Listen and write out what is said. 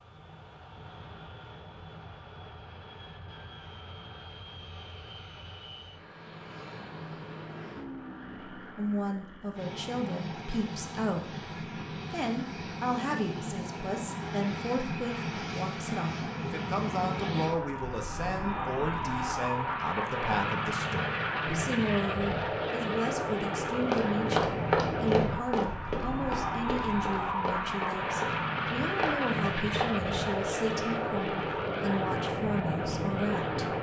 One of our children peeps out. "Then I'll have you," says Puss, and forthwith walks it off. If it comes on to blow, we will ascend or descend out of the path of the storm. Pussy, moreover, is blessed with extreme good nature, and will pardon almost any injury from one she loves. We all know how patiently she will sit in a corner and watch for a mouse or rat.